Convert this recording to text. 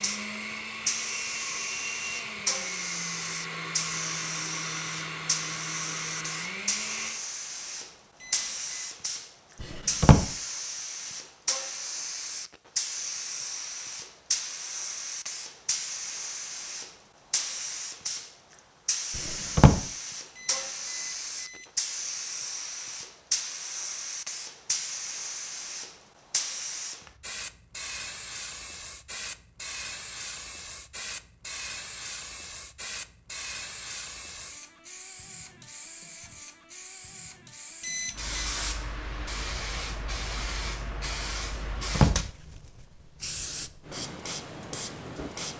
(no speech)